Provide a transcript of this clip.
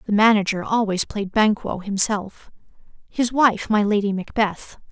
The manager always played Banquo himself. His wife, my Lady Macbeth,